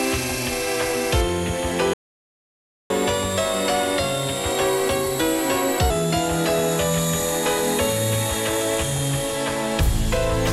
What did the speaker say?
(no speech)